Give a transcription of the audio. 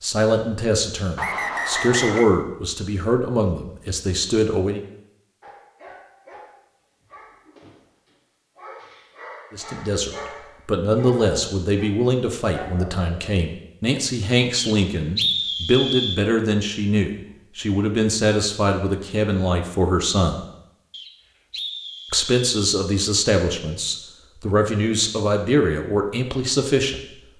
silent and taciturn. Scarce a word was to be heard among them as they stood awaiting. Distant desert, but nonetheless would they be willing to fight when the time came. Nancy Hanks Lincoln builded better than she knew. She would have been satisfied with a cabin life for her son. Expenses of these establishments, the revenues of Iberia, were amply sufficient.